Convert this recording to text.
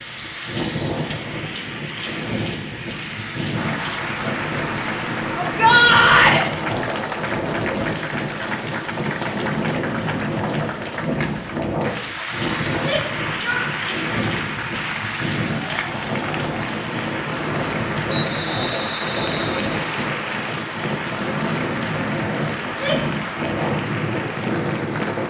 (no speech)